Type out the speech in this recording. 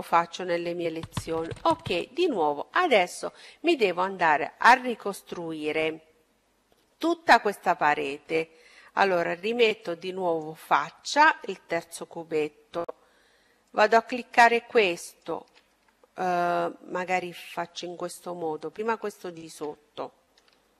faccio nelle mie lezioni. Ok, di nuovo adesso mi devo andare a ricostruire tutta questa parete. Allora rimetto di nuovo faccia, il terzo cubetto, vado a cliccare questo, magari faccio in questo modo, prima questo di sotto,